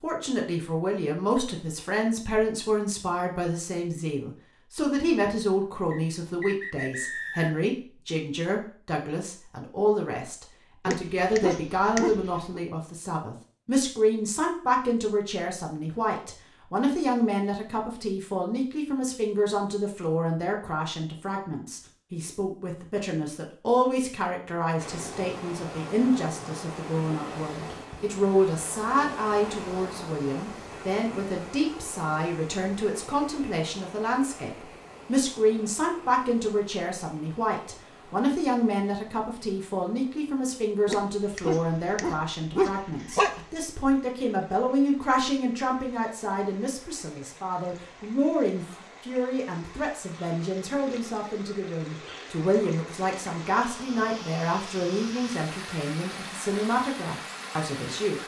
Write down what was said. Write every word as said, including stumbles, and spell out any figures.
Fortunately for William, most of his friends' parents were inspired by the same zeal, so that he met his old cronies of the weekdays, Henry, Ginger, Douglas, and all the rest, and together they beguiled the monotony of the Sabbath. Miss Green sank back into her chair suddenly white. One of the young men let a cup of tea fall neatly from his fingers onto the floor and there crash into fragments. He spoke with the bitterness that always characterised his statements of the injustice of the grown-up world. It rolled a sad eye towards William, then with a deep sigh returned to its contemplation of the landscape. Miss Green sank back into her chair suddenly white. One of the young men let a cup of tea fall neatly from his fingers onto the floor and there crash into fragments. At this point there came a bellowing and crashing and tramping outside, and Miss Priscilla's father, roaring fury and threats of vengeance, hurled himself into the room. To William it was like some ghastly nightmare after an evening's entertainment at the cinematograph, as it is you.